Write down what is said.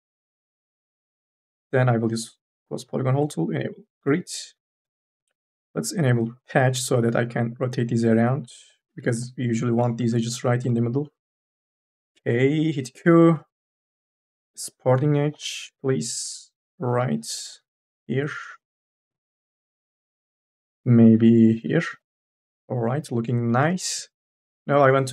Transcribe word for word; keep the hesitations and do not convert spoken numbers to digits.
Then I will use close polygon hole tool, enable grid. Let's enable patch so that I can rotate these around, because we usually want these edges right in the middle. Okay, hit Q. Supporting edge, please, right here. Maybe here. All right, looking nice. Now I want to